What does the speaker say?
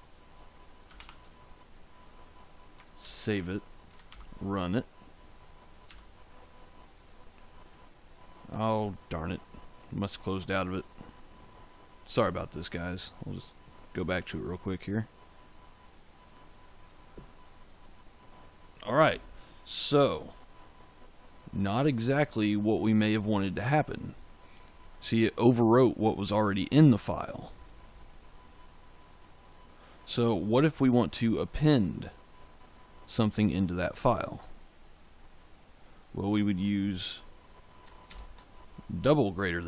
Save it, run it. Oh, darn it. Must have closed out of it. Sorry about this, guys. We'll just go back to it real quick here. Alright, so not exactly what we may have wanted to happen. See, it overwrote what was already in the file. So what if we want to append something into that file? Well, we would use double greater